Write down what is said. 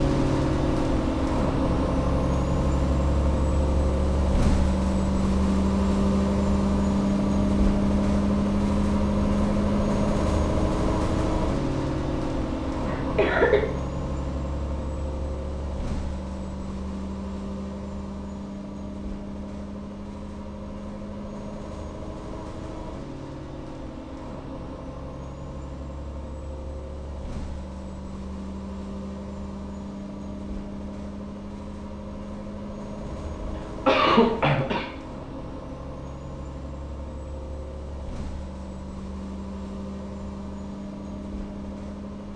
(no speech)